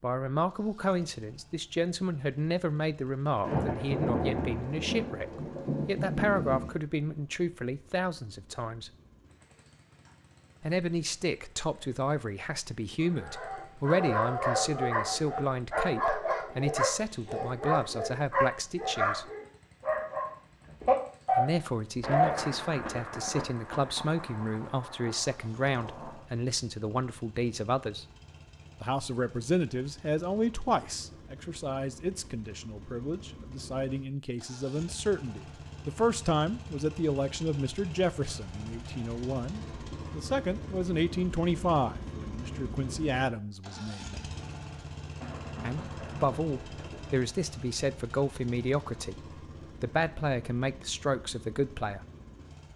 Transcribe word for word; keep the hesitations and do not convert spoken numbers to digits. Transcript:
By a remarkable coincidence, this gentleman had never made the remark that he had not yet been in a shipwreck, yet that paragraph could have been written truthfully thousands of times. An ebony stick topped with ivory has to be humoured. Already I am considering a silk-lined cape, and it is settled that my gloves are to have black stitchings. And therefore it is not his fate to have to sit in the club smoking room after his second round and listen to the wonderful deeds of others. The House of Representatives has only twice exercised its conditional privilege of deciding in cases of uncertainty. The first time was at the election of Mister Jefferson in eighteen oh one. The second was in eighteen twenty-five, when Mister Quincy Adams was named. And, above all, there is this to be said for golf in mediocrity. The bad player can make the strokes of the good player.